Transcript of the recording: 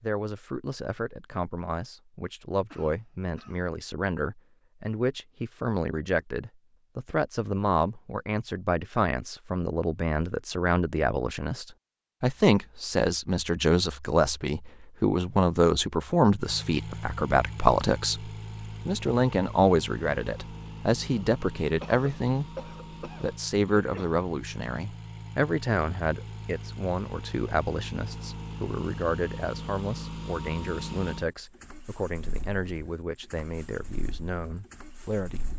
There was a fruitless effort at compromise, which to Lovejoy meant merely surrender, and which he firmly rejected. The threats of the mob were answered by defiance from the little band that surrounded the abolitionist. "I think," says Mr. Joseph Gillespie, who was one of those who performed this feat of acrobatic politics, "Mr. Lincoln always regretted it, as he deprecated everything that savored of the revolutionary." Every town had its 1 or 2 abolitionists, who were regarded as harmless or dangerous lunatics, according to the energy with which they made their views known. Flaherty.